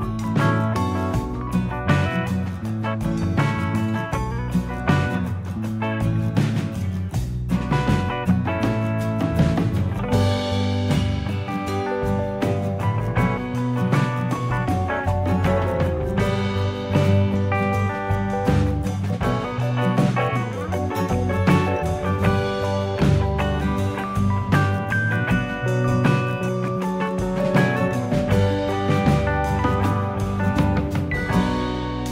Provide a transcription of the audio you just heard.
(no speech)